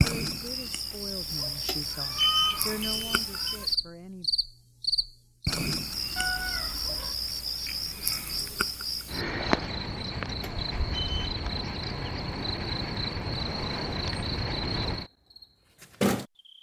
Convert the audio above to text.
Those little spoiled men, she thought. They're no longer fit for any...